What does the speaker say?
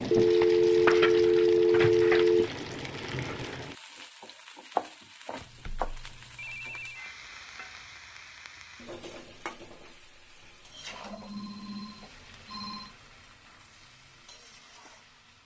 (no speech)